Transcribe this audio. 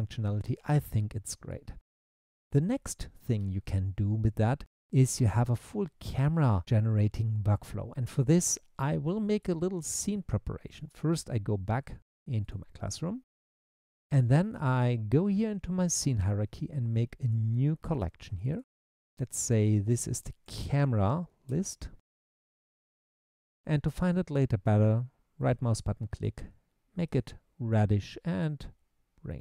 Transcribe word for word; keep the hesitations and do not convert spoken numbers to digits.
functionality. I think it's great. The next thing you can do with that is you have a full camera generating workflow. And for this, I will make a little scene preparation. First, I go back into my classroom. And then I go here into my scene hierarchy and make a new collection here. Let's say this is the camera list. And to find it later better, right mouse button click, make it reddish and bring